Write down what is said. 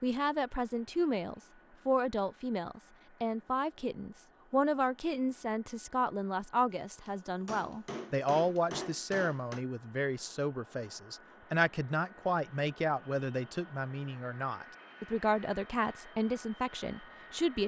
We have at present 2 males, 4 adult females, and 5 kittens. One of our kittens sent to Scotland last August has done well. They all watched this ceremony with very sober faces, and I could not quite make out whether they took my meaning or not. With regard to other cats, and disinfection should be